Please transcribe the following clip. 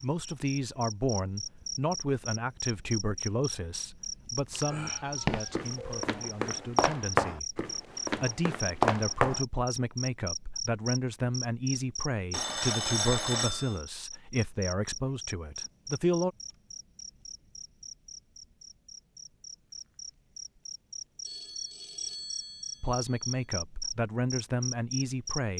Most of these are born not with an active tuberculosis, but some as yet imperfectly understood tendency, a defect in their protoplasmic makeup that renders them an easy prey to the tubercle bacillus if they are exposed to it. The theologian plasmic makeup that renders them an easy prey